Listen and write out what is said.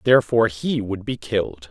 Therefore he would be killed.